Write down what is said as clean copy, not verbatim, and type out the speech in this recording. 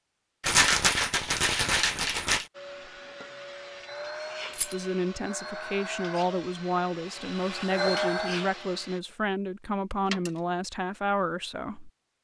was an intensification of all that was wildest and most negligent and reckless in his friend who'd come upon him in the last half hour or so.